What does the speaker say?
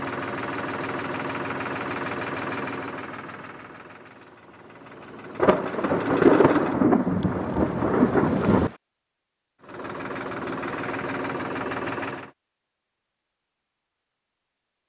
(no speech)